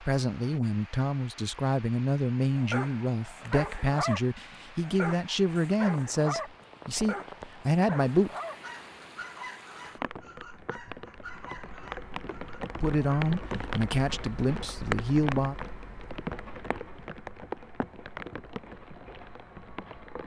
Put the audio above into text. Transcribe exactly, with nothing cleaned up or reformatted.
Presently, when Tom was describing another mangy, rough deck passenger, he gave that shiver again and says, "You see, I had had my boot, put it on, and I catched a glimpse of the heel bot